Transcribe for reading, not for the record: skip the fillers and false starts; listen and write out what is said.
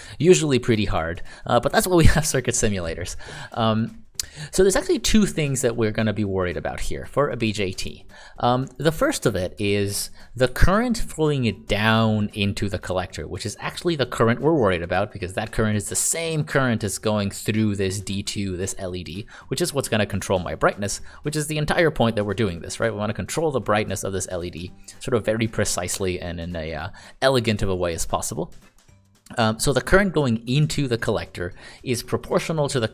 usually pretty hard, but that's why we have circuit simulators. So there's actually two things that we're going to be worried about here for a BJT. The first of it is the current flowing it down into the collector, which is actually the current we're worried about, because that current is the same current as going through this D2, this LED, which is what's going to control my brightness, which is the entire point that we're doing this, right? We want to control the brightness of this LED sort of very precisely and in a elegant of a way as possible. So the current going into the collector is proportional to the